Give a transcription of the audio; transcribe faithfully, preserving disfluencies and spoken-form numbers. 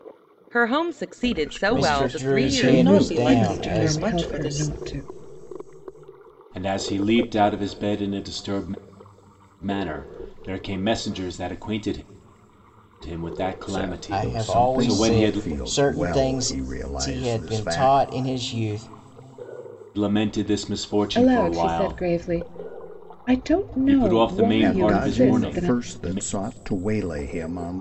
Her home succeeded so well, the three-year-old would be likely to care much for this. And as he leaped out of his bed in a disturbed manner, there came messengers that acquainted him with that calamity. I have always so when said he had certain well, things he, he had been fact. taught in his youth. Lamented this misfortune Aloud, for a while. She said gravely, I don't know. He put off the main part of his mourning. The first that sought to waylay him on